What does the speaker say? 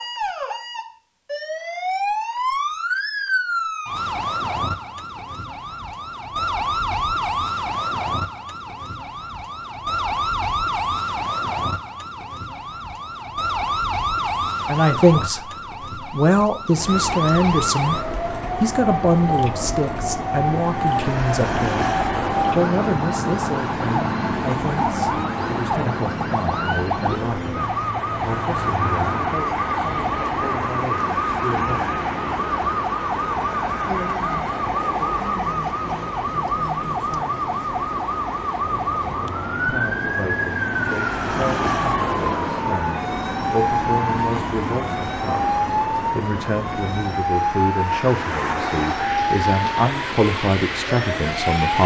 And I thinks, well, this Mr. Anderson, he's got a bundle of sticks and walking canes up here. He'll never miss this old thing, I thinks. It was 10 o'clock at night when they were going after that. Now, possibly, about 3 o'clock. Thought-provoking, because very strange. What was going on was with Waltham Park, in return for the movable food and shelter they receive, is an unqualified extravagance on the part